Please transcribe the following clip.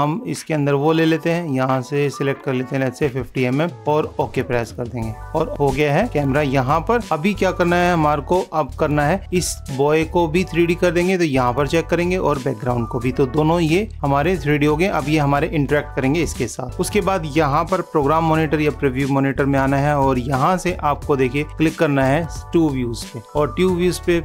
हम इसके अंदर वो ले लेते हैं, यहाँ से सिलेक्ट कर लेते हैं लेट्स से 50 mm और ओके प्रेस कर देंगे और हो गया है कैमरा यहाँ पर। अभी क्या करना है हमारे को, अब करना है इस बॉय को भी 3D कर देंगे, तो यहाँ पर चेक करेंगे और बैकग्राउंड को भी, तो दोनों ये हमारे 3D हो गए। अब ये हमारे इंटरेक्ट करेंगे इसके साथ। उसके बाद यहाँ पर प्रोग्राम मॉनिटर या प्रीव्यू मॉनिटर में आना है और यहाँ से आपको देखिए क्लिक करना है 2 व्यूज पे और 2 व्यूज पे